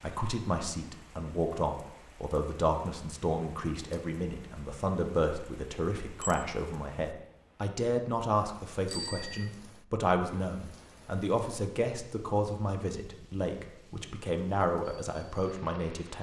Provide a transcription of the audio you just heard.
I quitted my seat and walked on, although the darkness and storm increased every minute and the thunder burst with a terrific crash over my head. I dared not ask the fatal question, but I was known, and the officer guessed the cause of my visit, Lake, which became narrower as I approached my native town.